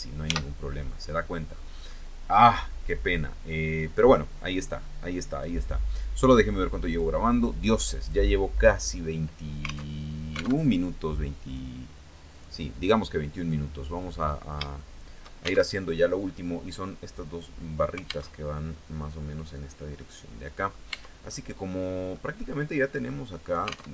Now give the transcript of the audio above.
no hay ningún problema, se da cuenta. ¡Ah! ¡Qué pena! Pero bueno, ahí está. Solo déjenme ver cuánto llevo grabando. Dioses, ya llevo casi 21 minutos, sí, digamos que 21 minutos. Vamos a ir haciendo ya lo último, y son estas dos barritas que van más o menos en esta dirección de acá. Así que como prácticamente ya tenemos acá